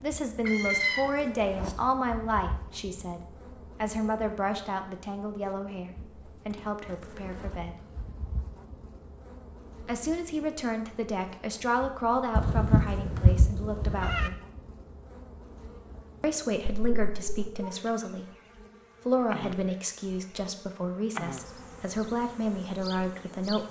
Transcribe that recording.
"This has been the most horrid day in all my life," she said, as her mother brushed out the tangled yellow hair and helped her prepare for bed. As soon as he returned to the deck, Estralla crawled out from her hiding place and looked about her. Braithwaite had lingered to speak to Miss Rosalie. Flora had been excused just before recess, as her black mammy had arrived with a note